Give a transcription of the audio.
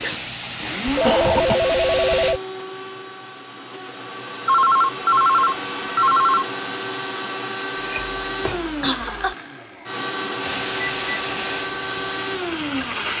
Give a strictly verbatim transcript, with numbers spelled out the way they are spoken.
(no speech)